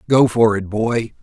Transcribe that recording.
Go for it, boy.